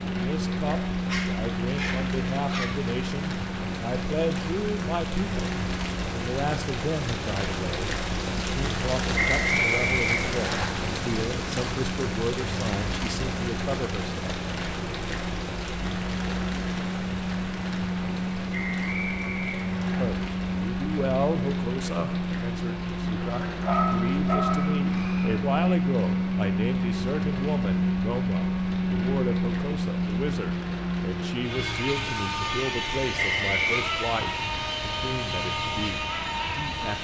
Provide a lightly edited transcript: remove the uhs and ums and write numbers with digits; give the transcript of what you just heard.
this cup I drink on behalf of the nation. I pledge you, my people." And the last again he cried away, and the queen brought the cup to the level of his head. Here, at some whispered word or sign, she seemed to recover herself. "You do well, Hokosa," answered Sukach. "Leave this to me. A while ago I named a certain woman, Noma, the ward of Hokosa, the wizard, and she was sealed to me to fill the place of my first wife, the queen that is to be.